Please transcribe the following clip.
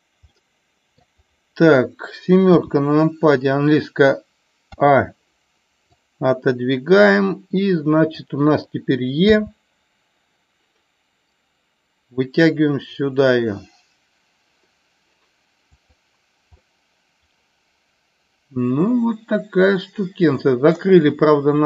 Так, семерка на нумпаде английская А отодвигаем. И значит у нас теперь Е. Вытягиваем сюда ее. Ну вот такая штукенция. Закрыли, правда,